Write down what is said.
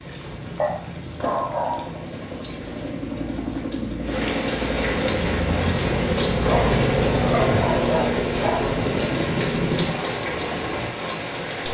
(no speech)